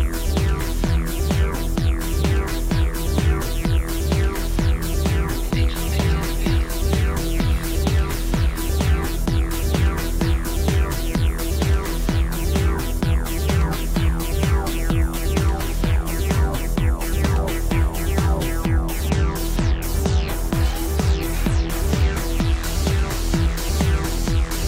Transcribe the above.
(no speech)